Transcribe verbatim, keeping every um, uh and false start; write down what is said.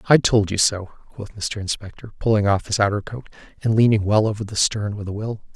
"I told you so," quoth Mister Inspector, pulling off his outer coat and leaning well over the stern with a will.